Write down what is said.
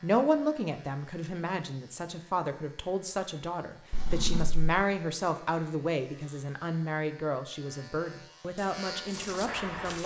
No one looking at them could have imagined that such a father could have told such a daughter that she must marry herself out of the way because as an unmarried girl she was a burden. Without much interruption from